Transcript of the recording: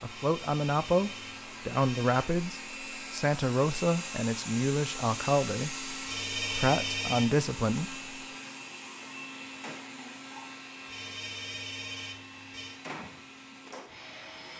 Afloat on the Napo, down the rapids, Santa Rosa and its mulish alcalde, Pratt on discipline,